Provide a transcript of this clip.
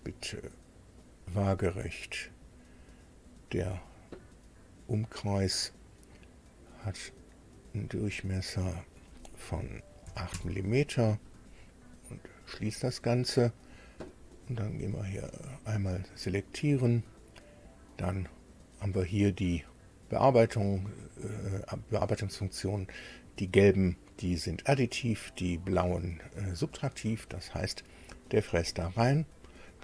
bitte waagerecht. Der Umkreis hat einen Durchmesser von 8 mm und schließt das Ganze. Und dann gehen wir hier einmal selektieren. Dann haben wir hier die Bearbeitungsfunktion. Die gelben, die sind additiv, die blauen subtraktiv. Das heißt, der fräst da rein,